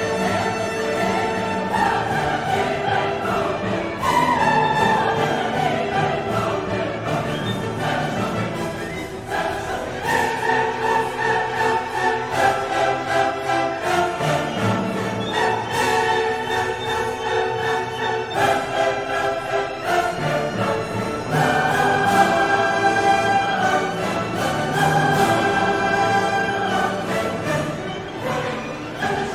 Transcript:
(no speech)